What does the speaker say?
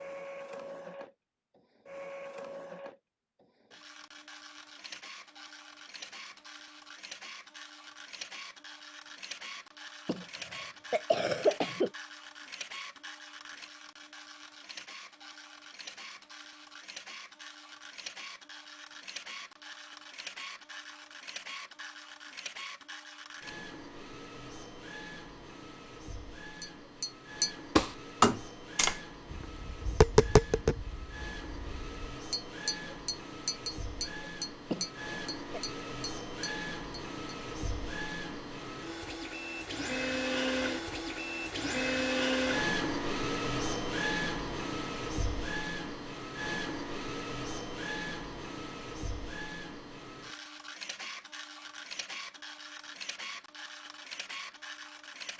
(no speech)